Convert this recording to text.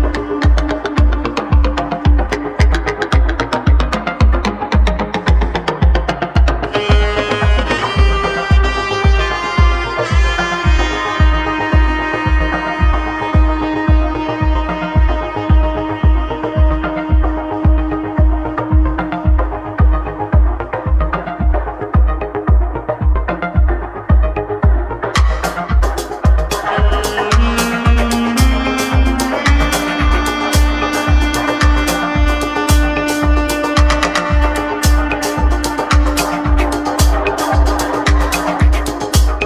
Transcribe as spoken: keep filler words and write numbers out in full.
(no speech)